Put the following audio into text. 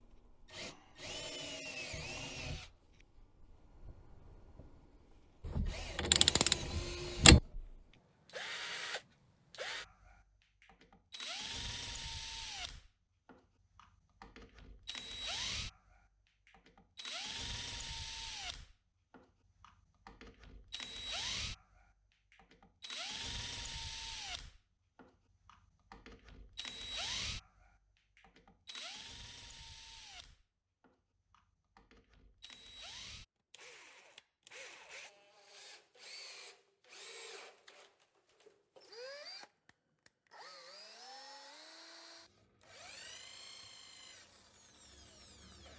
(no speech)